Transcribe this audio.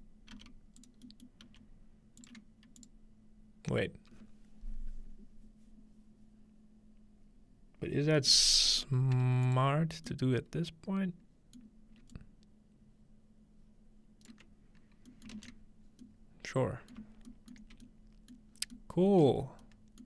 Wait. But is that smart to do at this point? Sure. Cool.